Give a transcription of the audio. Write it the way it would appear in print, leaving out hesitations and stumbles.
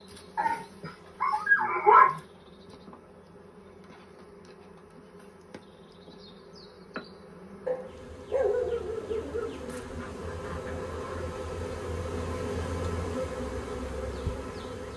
(no speech)